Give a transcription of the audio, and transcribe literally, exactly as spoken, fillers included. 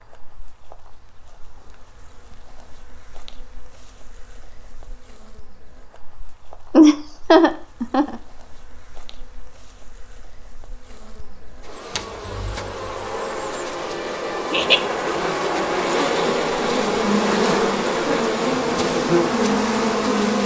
(no speech)